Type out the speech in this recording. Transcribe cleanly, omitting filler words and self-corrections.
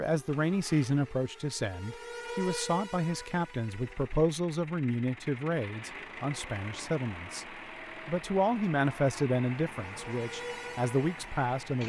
As the rainy season approached its end, he was sought by his captains with proposals of remunerative raids on Spanish settlements. But to all he manifested an indifference which, as the weeks passed and the